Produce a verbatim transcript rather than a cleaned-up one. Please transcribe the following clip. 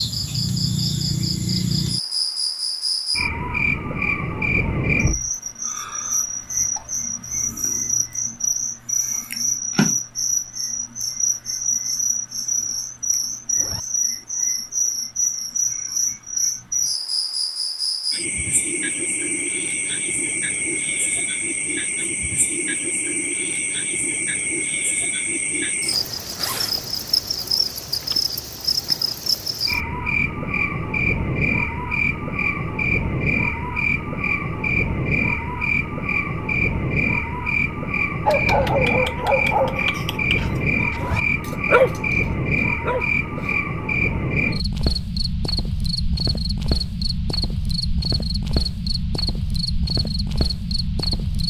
(no speech)